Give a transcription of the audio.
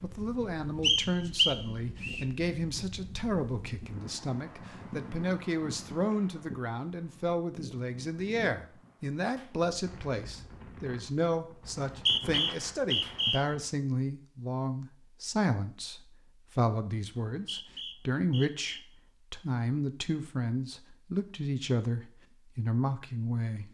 But the little animal turned suddenly and gave him such a terrible kick in the stomach that Pinocchio was thrown to the ground and fell with his legs in the air. In that blessed place, there is no such thing as study. Embarrassingly long silence followed these words, during which time the two friends looked at each other in a mocking way.